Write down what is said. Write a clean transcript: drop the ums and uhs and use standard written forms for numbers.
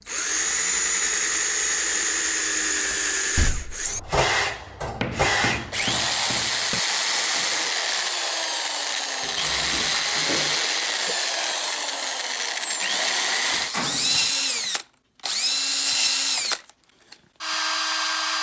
(no speech)